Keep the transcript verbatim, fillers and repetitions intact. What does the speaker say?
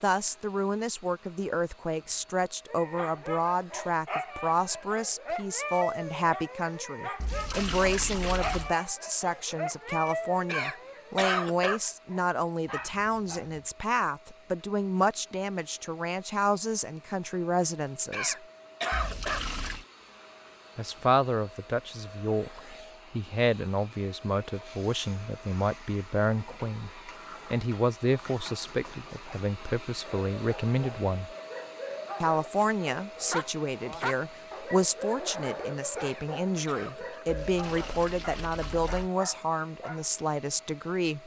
Thus, the ruinous work of the earthquake stretched over a broad tract of prosperous, peaceful, and happy country, embracing one of the best sections of California, laying waste not only the towns in its path, but doing much damage to ranch houses and country residences. As father of the Duchess of York, he had an obvious motive for wishing that there might be a barren queen, and he was therefore suspected of having purposefully recommended one. California, situated here, was fortunate in escaping injury, it being reported that not a building was harmed in the slightest degree.